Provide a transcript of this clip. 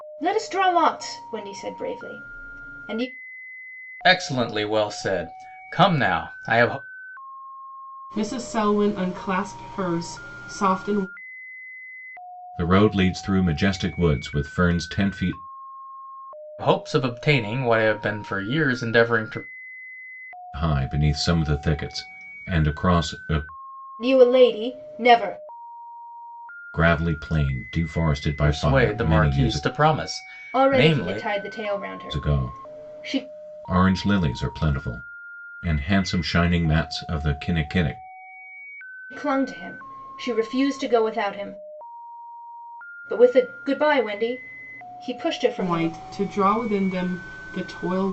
"Let us draw lots," Wendy said bravely. "And you—" "Excellently well said. Come now, I have—" Mrs. Selwyn unclasped hers, soft and... The road leads through majestic woods with ferns 10 feet... hopes of obtaining what I have been for years endeavoring to... high beneath some of the thickets, and across a... You a lady? Never! Gravelly plain deforested by fire. Persuade the Marquise to promise. Already namely, he had tied the tail round her. Ago. Orange lilies are plentiful, and handsome shining mats of the kinnikinnick. She clung to him. She refused to go without him. But with a "Goodbye, Wendy," he pushed her from white to draw within them the toil